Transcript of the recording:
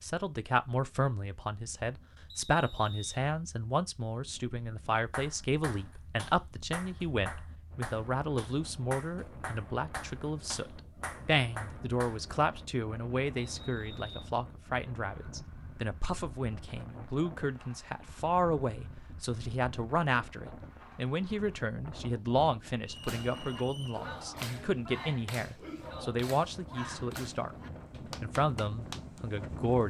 settled the cap more firmly upon his head, spat upon his hands, and once more, stooping in the fireplace, gave a leap, and up the chimney he went, with a rattle of loose mortar and a black trickle of soot. Bang! The door was clapped to, and away they scurried like a flock of frightened rabbits. Then a puff of wind came and blew Curdken's hat far away, so that he had to run after it. And when he returned, she had long finished putting up her golden locks, and he couldn't get any hair. So they watched the geese till it was dark, and from them hung a gorgeous